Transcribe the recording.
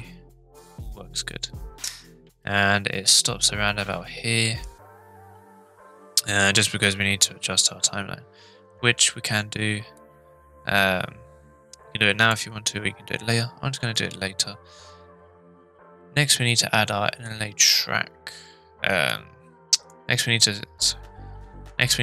Looks good. And it stops around about here. Just because we need to adjust our timeline, which we can do. You can do it now if you want to, we can do it later. I'm just going to do it later. Next we need to add our inlay track. Next we need to